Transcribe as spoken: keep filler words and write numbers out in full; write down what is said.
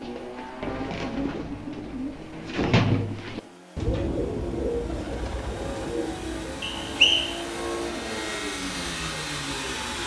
(no speech)